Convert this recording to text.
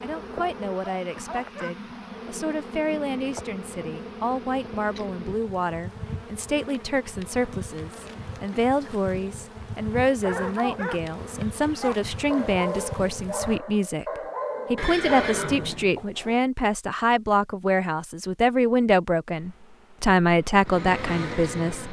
I don't quite know what I had expected. A sort of fairyland eastern city, all white marble and blue water, and stately Turks in surplices, and veiled houris, and roses and nightingales, and some sort of string band discoursing sweet music. He pointed up a steep street which ran past a high block of warehouses with every window broken. Time I had tackled that kind of business.